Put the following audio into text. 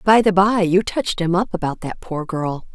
By the by, you touched him up about that poor girl.